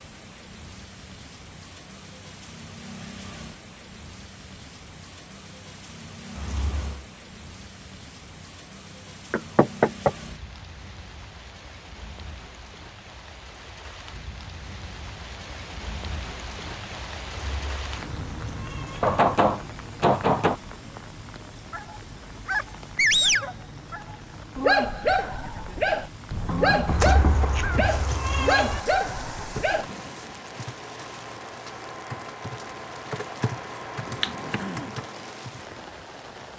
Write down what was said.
(no speech)